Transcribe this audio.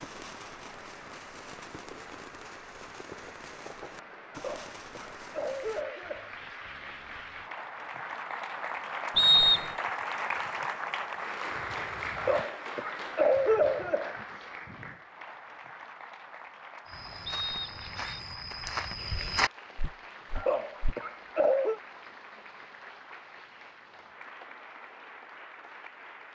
(no speech)